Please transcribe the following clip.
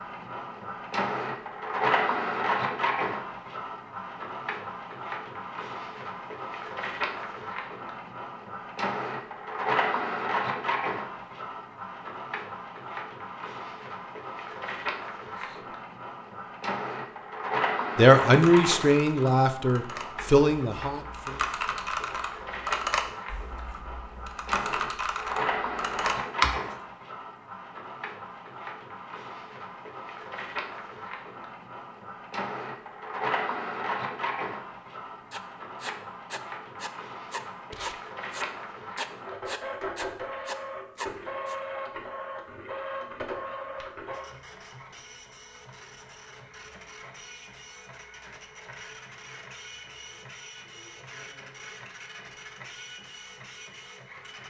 Their unrestrained laughter filling the hot food.